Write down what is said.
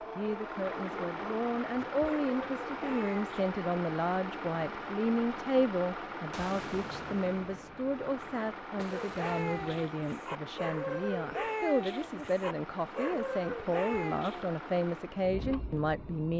Here the curtains were drawn, and only in Christopher room, centred on the large white gleaming table above which the members stood or sat under the downward radiance of a chandelier. "Hilda, this is better than coffee, as St. Paul remarked on a famous occasion. It might be